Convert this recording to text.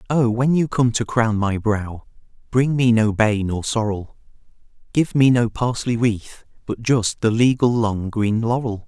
Oh, when you come to crown my brow, bring me no bay nor sorrel. Give me no parsley wreath, but just the legal long green laurel.